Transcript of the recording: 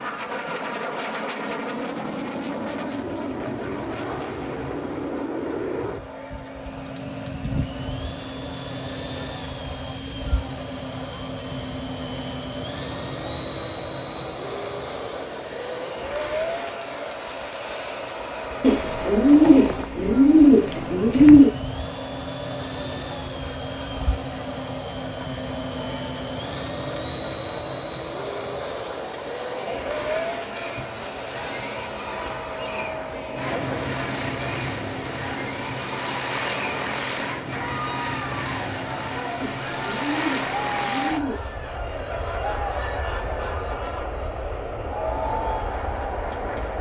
(no speech)